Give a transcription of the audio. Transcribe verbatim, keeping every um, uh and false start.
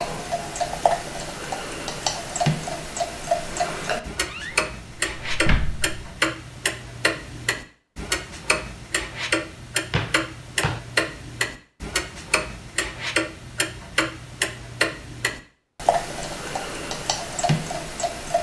(no speech)